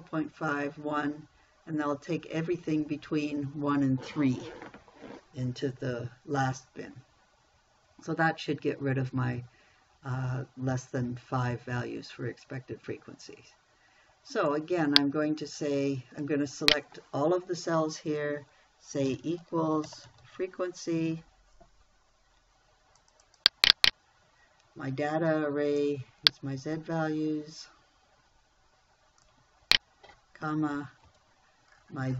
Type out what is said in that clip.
0.5, 1, and I'll take everything between 1 and 3 into the last bin. So that should get rid of my less than 5 values for expected frequencies. So again, I'm going to select all of the cells here, say equals frequency. My data array is my Z values, comma, my